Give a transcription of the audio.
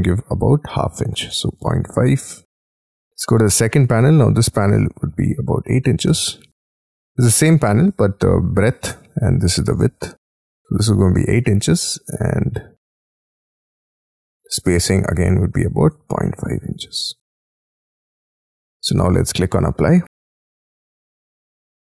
give about 1/2 inch, so 0.5. Let's go to the second panel. Now this panel would be about 8 inches. It's the same panel, but the breadth and this is the width. So this is going to be 8 inches and spacing again would be about 0.5 inches. So now let's click on apply.